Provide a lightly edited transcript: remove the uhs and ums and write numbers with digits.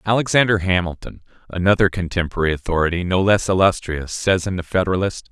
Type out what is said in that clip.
Alexander Hamilton, another contemporary authority no less illustrious, says in The Federalist,